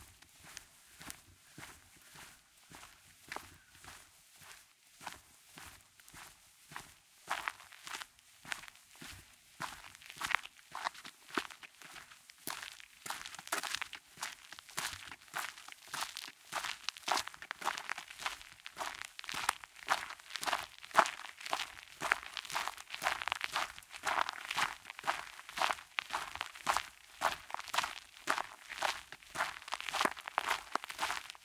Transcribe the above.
(no speech)